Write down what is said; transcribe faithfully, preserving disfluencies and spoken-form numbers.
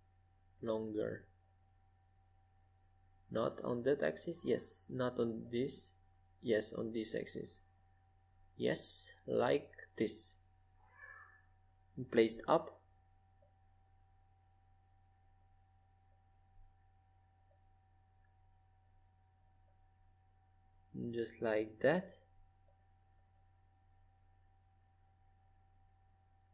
longer. Not on that axis? Yes. Not on this? Yes, on this axis. Yes, like this. Placed up. Just like that.